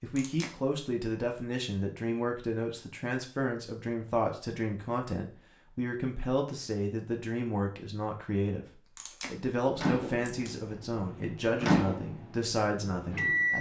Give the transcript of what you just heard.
If we keep closely to the definition that dream work denotes the transference of dream thoughts to dream content, we are compelled to say that the dream work is not creative. It develops no fancies of its own. It judges nothing, decides nothing,